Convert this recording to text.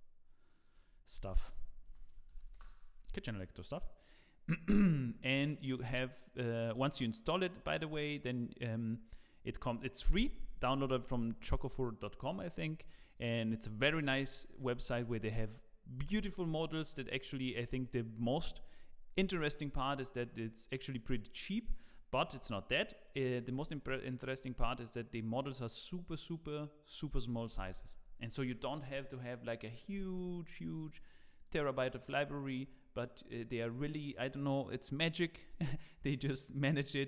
stuff, kitchen electro stuff. And you have, once you install it, by the way, then it's free, downloaded from chocofur.com, I think, and it's a very nice website where they have beautiful models that actually, I think the most interesting part is that it's actually pretty cheap, but it's not that. The most interesting part is that the models are super small sizes. And so you don't have to have like a huge terabyte of library, but they are really, I don't know, it's magic. They just manage it